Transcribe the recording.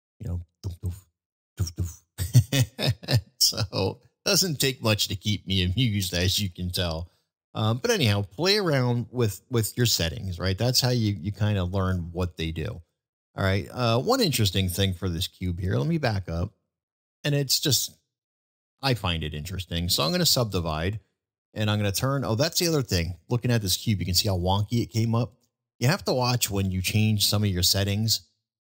So doesn't take much to keep me amused, as you can tell. But anyhow, play around with your settings, right? That's how you kind of learn what they do. All right. One interesting thing for this cube here, let me back up. And it's just, I find it interesting. So I'm going to subdivide and I'm going to turn. Oh, that's the other thing. Looking at this cube, you can see how wonky it came up. You have to watch when you change some of your settings.